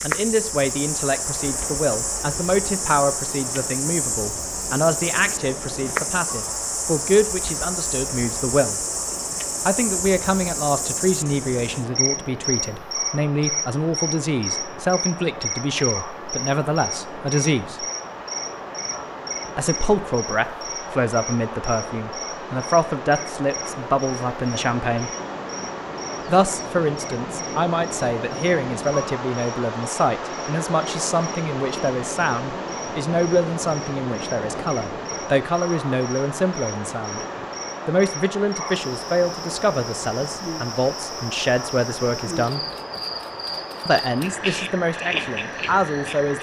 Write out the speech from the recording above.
and in this way the intellect precedes the will, as the motive power precedes the thing movable, and as the active precedes the passive, for good which is understood moves the will. I think that we are coming at last to treat inebriation as it ought to be treated, namely as an awful disease, self-inflicted to be sure, but nevertheless a disease. A sepulchral breath flows up amid the perfume, and the froth of death's lips bubbles up in the champagne. Thus, for instance, I might say that hearing is relatively nobler than sight, inasmuch as something in which there is sound is nobler than something in which there is colour, though colour is nobler and simpler than sound. The most vigilant officials fail to discover the cellars and vaults and sheds where this work is done. To other ends, this is the most excellent, as also is